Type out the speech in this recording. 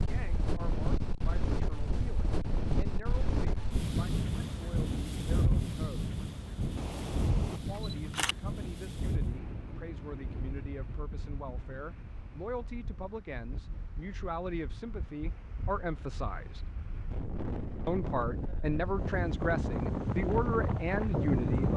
yang are marked by internal healing, and narrow spaces by strict loyalty to their own code. Qualities which accompany this unity: praiseworthy community of purpose and welfare, loyalty to public ends, mutuality of sympathy are emphasized. Own part and never transgressing the order and unity